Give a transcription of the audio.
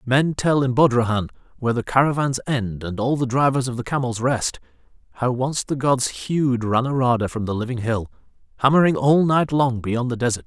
Men tell in Bodrahan, where the caravans end and all the drivers of the camels rest, how once the gods hewed Ranarada from the living hill, hammering all night long beyond the desert.